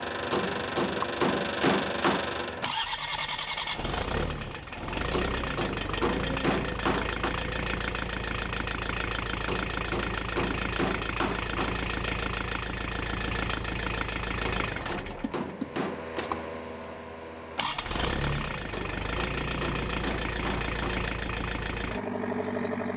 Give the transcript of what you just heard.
(no speech)